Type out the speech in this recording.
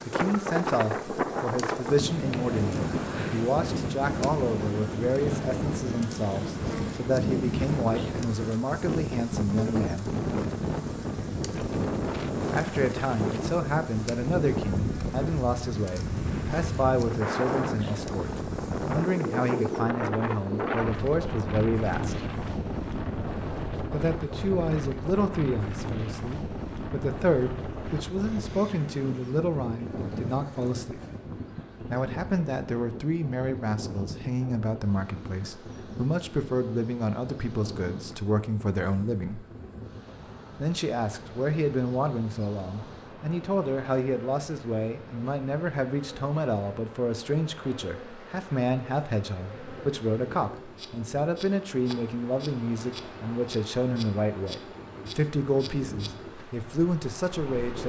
The king sent off for his physician in Nordingen. He washed Jack all over with various essences and salves, so that he became white and was a remarkably handsome young man. After a time it so happened that another king, having lost his way, passed by with his servants and escort, wondering how he could find his way home, for the forest was very vast. But that the 2 eyes of little Three Eyes fell asleep, but the third, which wasn't spoken to in the little rhyme, did not fall asleep. Now it happened that there were 3 merry rascals hanging about the marketplace, who much preferred living on other people's goods to working for their own living. Then she asked where he had been wandering so long, and he told her how he had lost his way and might never have reached home at all but for a strange creature, half man, half hedgehog, which rode a cock, and sat up in a tree making lovely music, and which had shown him the right way. 50 gold pieces. He flew into such a rage